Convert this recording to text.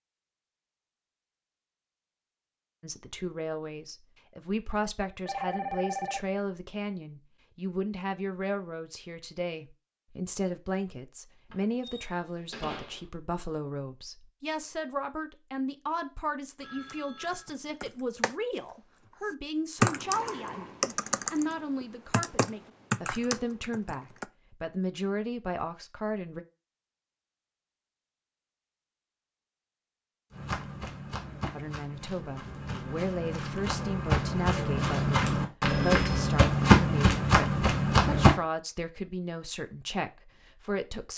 at the two railways. If we prospectors hadn't blazed the trail of the canyon, you wouldn't have your railroads here today. Instead of blankets, many of the travelers bought the cheaper buffalo robes. Yes, said Robert, and the odd part is that you feel just as if it was real. Her being so jolly, I mean. And not only the carpet making. A few of them turned back, but the majority by ox cart and modern Manitoba, where lay the first steamboat to navigate that river, about to start on a major trip. Such frauds there could be no certain check, for it took